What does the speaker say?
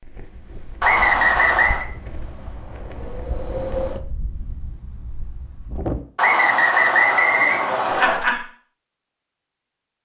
(no speech)